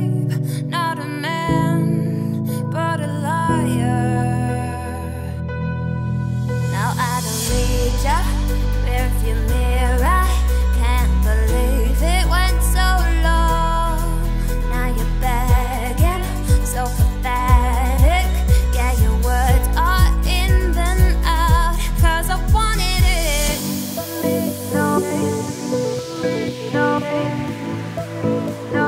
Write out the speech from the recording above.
Not a man, but a liar. Now I don't need ya, rearview mirror. Can't believe it went so long. Now you're begging, so pathetic. Yeah, your words are in then out, 'cause I wanted it for me. No, no, no.